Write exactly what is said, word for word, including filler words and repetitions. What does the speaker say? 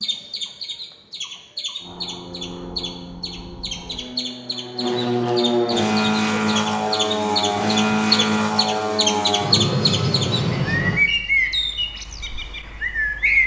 (no speech)